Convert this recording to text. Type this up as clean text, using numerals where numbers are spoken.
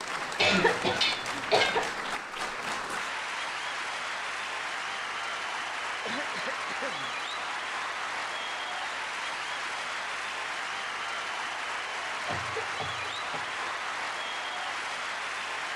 (no speech)